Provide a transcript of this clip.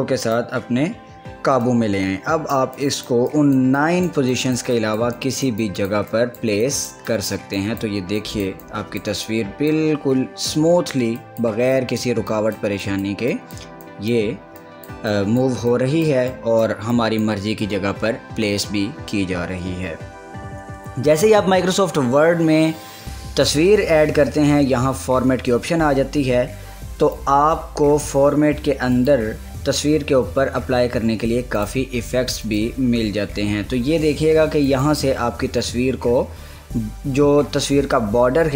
के साथ अपने काबू में ले आएँ। अब आप इसको उन 9 पोजीशंस के अलावा किसी भी जगह पर प्लेस कर सकते हैं। तो ये देखिए आपकी तस्वीर बिल्कुल स्मूथली बग़ैर किसी रुकावट परेशानी के ये मूव हो रही है और हमारी मर्ज़ी की जगह पर प्लेस भी की जा रही है। जैसे ही आप माइक्रोसॉफ्ट वर्ड में तस्वीर ऐड करते हैं, यहाँ फॉर्मेट की ऑप्शन आ जाती है, तो आपको फॉर्मेट के अंदर तस्वीर के ऊपर अप्लाई करने के लिए काफ़ी इफ़ेक्ट्स भी मिल जाते हैं। तो ये देखिएगा कि यहाँ से आपकी तस्वीर को जो तस्वीर का बॉर्डर